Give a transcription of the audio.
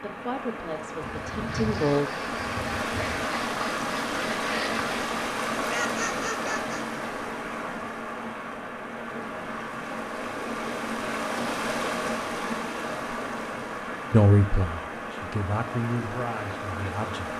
The quadruplex was the tempting goal. No reply. She could not remove her eyes from the object.